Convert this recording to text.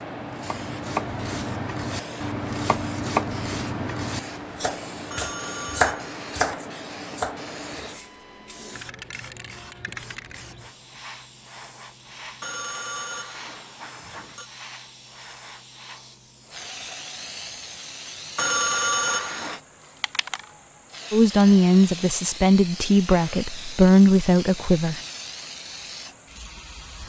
Closed on the ends of the suspended T-bracket, burned without a quiver.